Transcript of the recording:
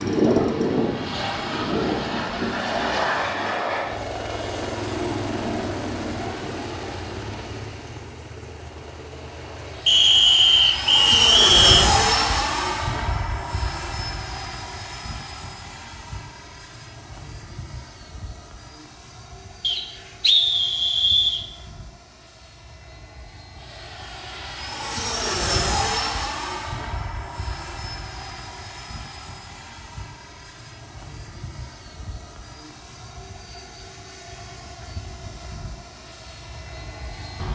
(no speech)